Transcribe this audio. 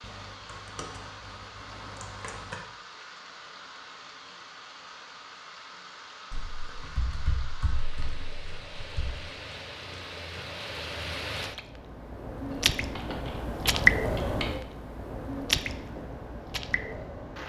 (no speech)